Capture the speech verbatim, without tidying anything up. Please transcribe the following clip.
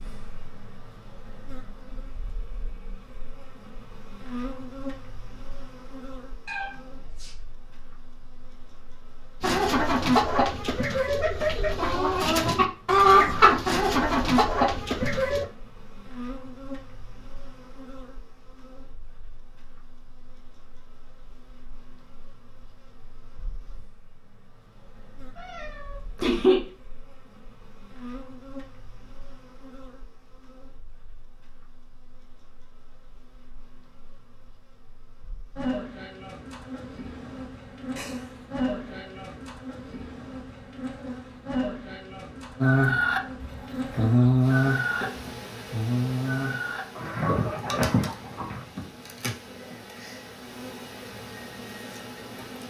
(no speech)